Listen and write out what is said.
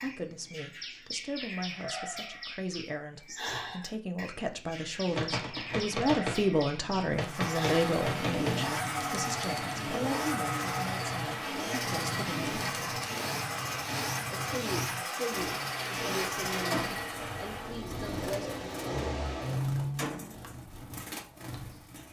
Goodness me, disturbing my house with such a crazy errand, and taking old Ketch by the shoulders, who was rather feeble and tottering from lumbago and age. Mrs. Jenkins politely went to the outside, and closed the door.